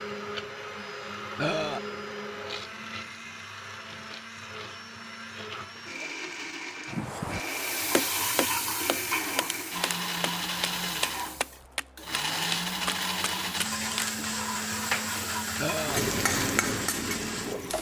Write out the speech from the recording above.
(no speech)